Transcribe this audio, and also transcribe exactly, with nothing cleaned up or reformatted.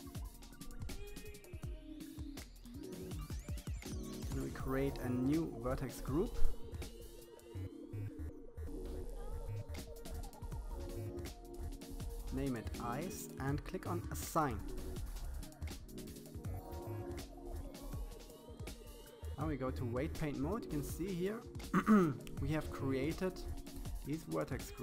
And we create a new vertex group. Name it Ice and click on Assign. Now we go to weight paint mode. You can see here we have created these vertex groups.